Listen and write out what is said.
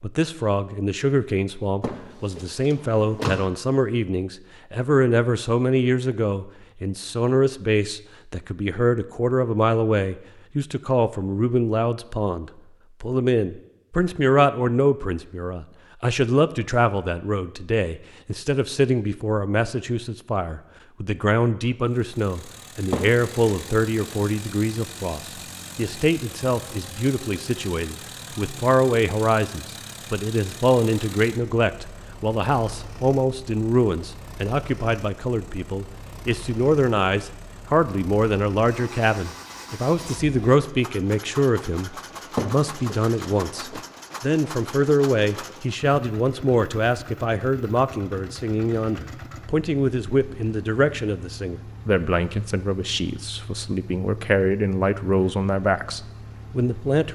But this frog in the sugarcane swamp was the same fellow that on summer evenings, ever and ever so many years ago, in sonorous bass that could be heard a quarter of a mile away, used to call from Reuben Loud's pond, "Pull him in, Prince Murat or no Prince Murat. I should love to travel that road today, instead of sitting before a Massachusetts fire, with the ground deep under snow and the air full of 30 or 40 degrees of frost. The estate itself is beautifully situated, with faraway horizons, but it has fallen into great neglect, while the house, almost in ruins and occupied by colored people, is to northern eyes hardly more than a larger cabin. If I was to see the grosbeak and make sure of him, it must be done at once." Then from further away he shouted once more to ask if I heard the mockingbird singing yonder, pointing with his whip in the direction of the singer. Their blankets and rubber sheets for sleeping were carried in light rows on their backs. When the planter